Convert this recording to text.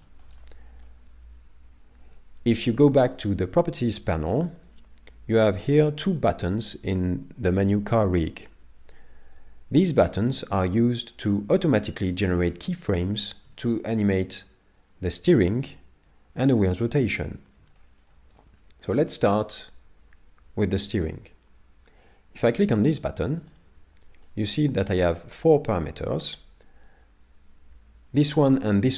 If you go back to the Properties panel, you have here two buttons in the menu Car Rig. These buttons are used to automatically generate keyframes to animate the steering and the wheel's rotation. So let's start with the steering. If I click on this button, you see that I have 4 parameters. This one and this